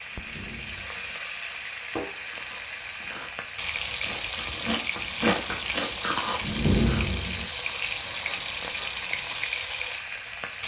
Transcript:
(no speech)